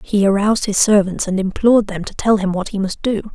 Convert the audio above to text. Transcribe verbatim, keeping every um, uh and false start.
He aroused his servants and implored them to tell him what he must do.